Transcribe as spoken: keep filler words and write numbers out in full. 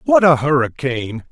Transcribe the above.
What a hurricane!